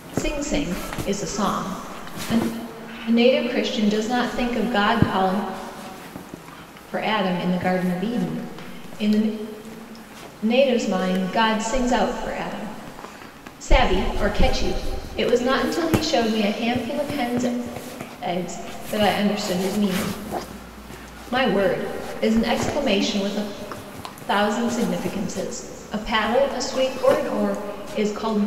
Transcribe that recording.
Sing Sing is a song. A native Christian does not think of God calling for Adam in the Garden of Eden. In the native's mind, God sings out for Adam. Savvy, or catchy, it was not until he showed me a handful of hen's eggs that I understood his meaning. My word is an exclamation with 1,000 significances. A paddle, a sweep, or an oar is called